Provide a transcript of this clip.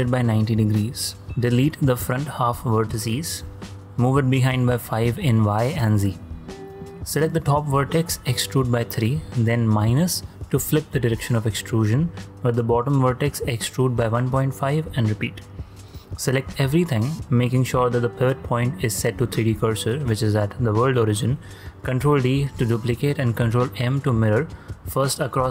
by 90 degrees. Delete the front half vertices. Move it behind by 5 in Y and Z. Select the top vertex, extrude by 3, then minus to flip the direction of extrusion, where the bottom vertex extrude by 1.5 and repeat. Select everything, making sure that the pivot point is set to 3D cursor, which is at the world origin. Ctrl D to duplicate and Ctrl M to mirror, first across